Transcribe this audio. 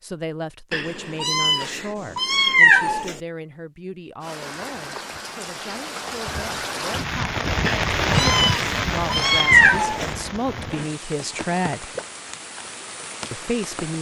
So they left the witch maiden on the shore, and she stood there in her beauty all alone, till the giant Corvette went hot, while the grass hissed and smoked beneath his tread. The face beneath